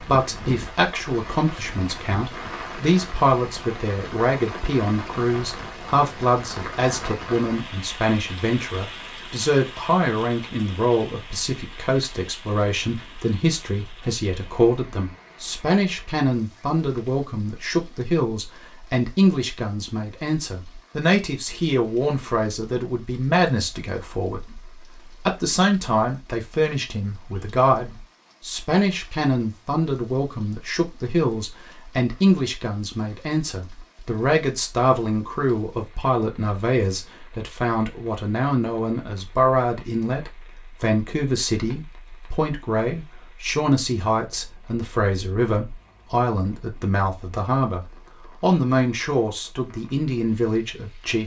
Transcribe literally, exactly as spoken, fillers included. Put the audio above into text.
But if actual accomplishments count, these pilots with their ragged peon crews, half-bloods of Aztec woman and Spanish adventurer, deserve higher rank in the role of Pacific coast exploration than history has yet accorded them. Spanish cannon thundered a welcome that shook the hills, and English guns made answer. The natives here warned Fraser that it would be madness to go forward. At the same time, they furnished him with a guide. Spanish cannon thundered a welcome that shook the hills, and English guns made answer. The ragged, starveling crew of pilot Narvaez had found what are now known as Burrard Inlet, Vancouver City, Point Grey, Shaughnessy Heights, and the Fraser River Island at the mouth of the harbour. On the main shore stood the Indian village of Chief